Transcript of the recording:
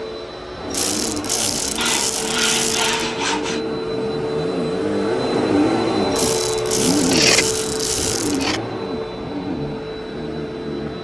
(no speech)